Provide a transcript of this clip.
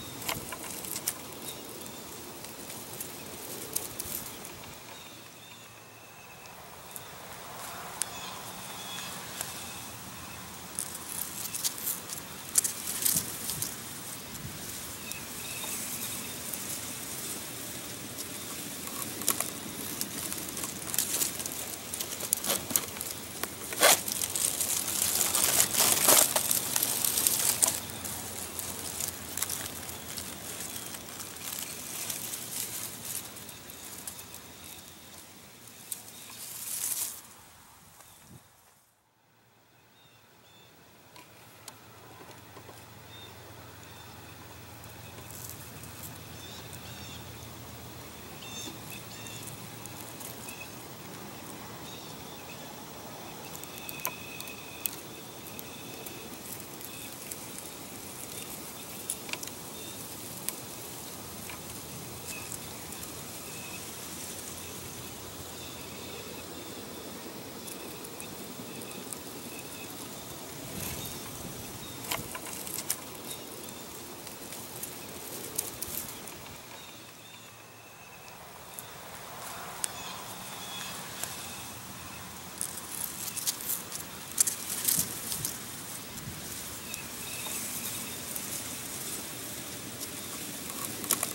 (no speech)